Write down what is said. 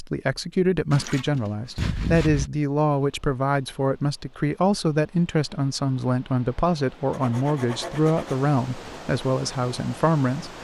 executed, it must be generalized. That is, the law which provides for it must decree also that interest on sums lent on deposit or on mortgage throughout the realm, as well as house and farm rents,